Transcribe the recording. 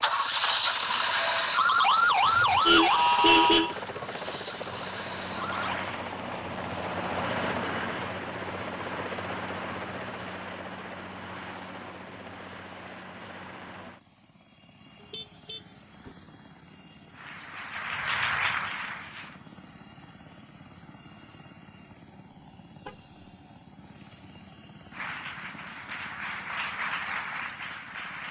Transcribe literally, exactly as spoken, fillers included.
(no speech)